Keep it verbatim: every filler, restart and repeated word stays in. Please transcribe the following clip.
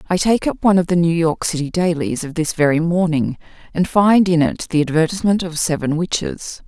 I take up one of the New York City dailies of this very morning and find in it the advertisement of seven witches.